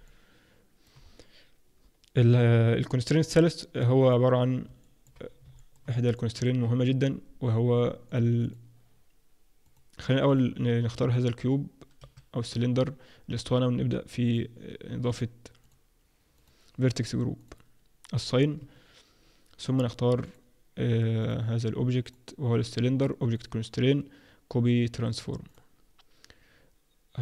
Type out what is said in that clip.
الكونسترين الثالث هو عبارة عن احدى الكونسترين مهمة جدا، وهو خلينا اول نختار هذا الكيوب او السلندر الاسطوانة ونبدأ في اضافة فيرتكس جروب الصين، ثم نختار هذا الاوبجكت وهو السلندر اوبجكت كونسترين كوبي ترانسفورم.